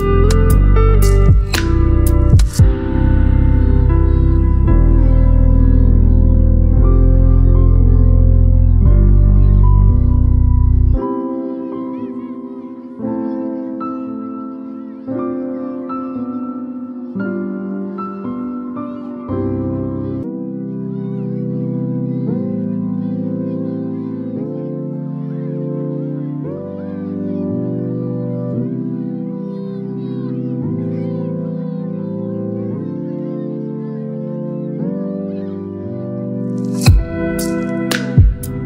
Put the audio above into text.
(no speech)